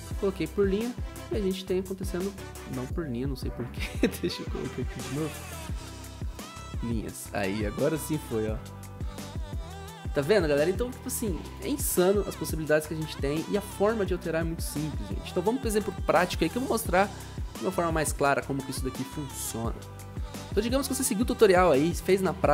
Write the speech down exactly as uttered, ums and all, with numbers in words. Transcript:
Coloquei por linha e a gente tem acontecendo, não por linha, não sei porquê, deixa eu colocar aqui de novo. Linhas, aí agora sim foi, ó. Tá vendo, galera? Então, tipo assim, é insano as possibilidades que a gente tem e a forma de alterar é muito simples, gente. Então vamos para o exemplo prático aí que eu vou mostrar de uma forma mais clara como que isso daqui funciona. Então digamos que você seguiu o tutorial aí, fez na prática.